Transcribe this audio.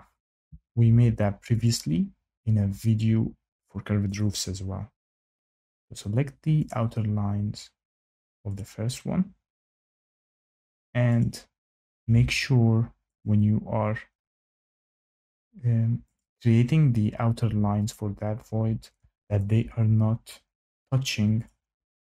We made that previously in a video for curved roofs as well. So select the outer lines of the first one and make sure when you are creating the outer lines for that void that they are not touching